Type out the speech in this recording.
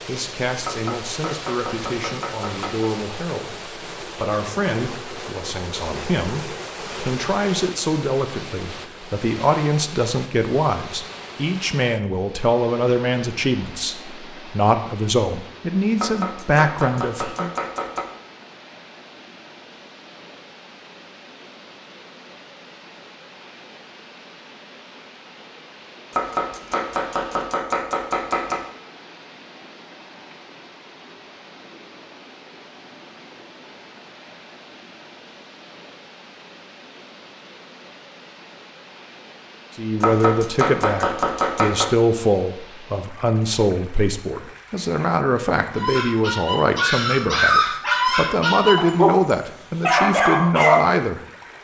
This casts a most sinister reputation on the adorable heroine, but our friend, blessings on him, contrives it so delicately that the audience doesn't get wise. Each man will tell of another man's achievements, not of his own. It needs a background of... see whether the ticket rack is still full of unsold pasteboard. As a matter of fact, the baby was all right. Some neighbor had it. But the mother didn't know that, and the chief didn't know it either.